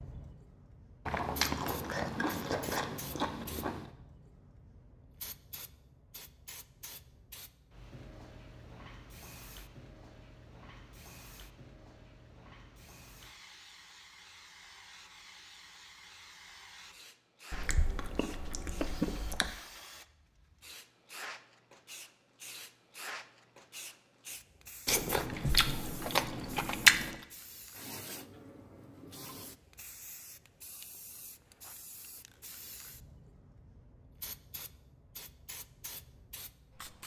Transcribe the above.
(no speech)